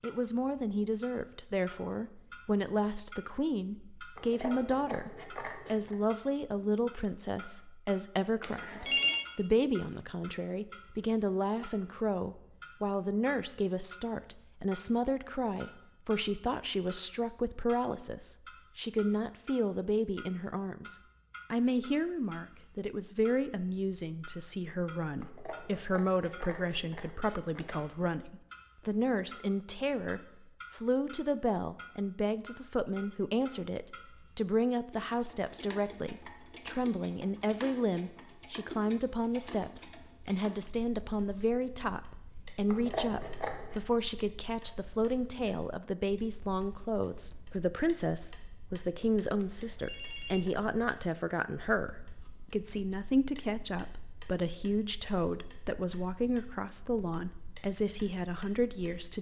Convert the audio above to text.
It was more than he deserved, therefore, when at last the Queen gave him a daughter, as lovely a little princess as ever cried. The baby, on the contrary, began to laugh and crow, while the nurse gave a start and a smothered cry, for she thought she was struck with paralysis. She could not feel the baby in her arms. I may here remark that it was very amusing to see her run, if her mode of progression could properly be called running. The nurse, in terror, flew to the bell and begged the footman who answered it to bring up the house steps directly. Trembling in every limb, she climbed upon the steps and had to stand upon the very top and reach up before she could catch the floating tail of the baby's long clothes. For the princess was the king's own sister, and he ought not to have forgotten her. He could see nothing to catch up but a huge toad that was walking across the lawn as if he had 100 years to